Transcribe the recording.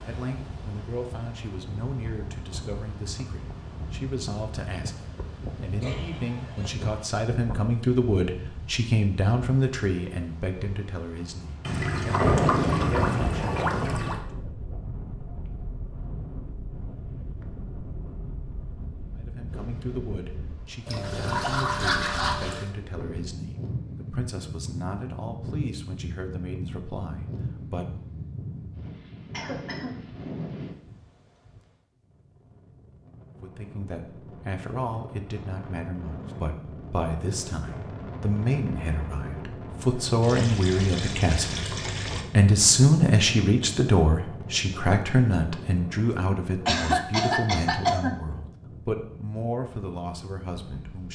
At length, when the girl found she was no nearer to discovering the secret, she resolved to ask. And in the evening, when she caught sight of him coming through the wood, she came down from the tree and begged him to tell her his name. Through the wood, she came down from the tree and begged him to tell her his name. The princess was not at all pleased when she heard the maiden's reply, but with thinking that, after all, it did not matter much. But by this time, the maiden had arrived, footsore and weary of the castle, and as soon as she reached the door, she cracked her nut and drew out of it the most beautiful mantle in the world, but more for the loss of her husband, whom